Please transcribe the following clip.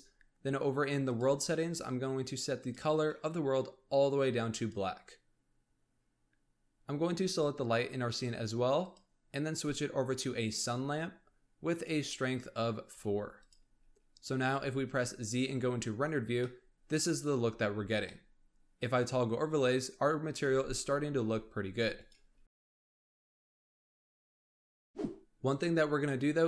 Then over in the world settings, I'm going to set the color of the world all the way down to black. I'm going to select the light in our scene as well, and then switch it over to a sun lamp with a strength of 4. So now if we press Z and go into rendered view, this is the look that we're getting. If I toggle overlays, our material is starting to look pretty good. One thing that we're going to do though